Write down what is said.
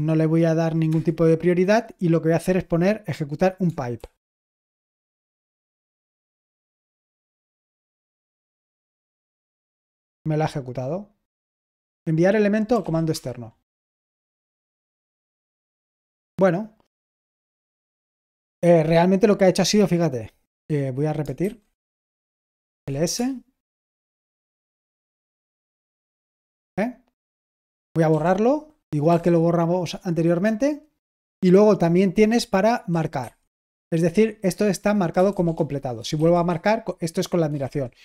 No le voy a dar ningún tipo de prioridad y lo que voy a hacer es poner ejecutar un pipe. Me lo ha ejecutado. Enviar elemento o comando externo. Bueno. Realmente lo que ha hecho ha sido, fíjate, voy a repetir. ls. Voy a borrarlo, igual que lo borramos anteriormente. Y luego también tienes para marcar. Es decir, esto está marcado como completado. Si vuelvo a marcar, esto es con la admiración.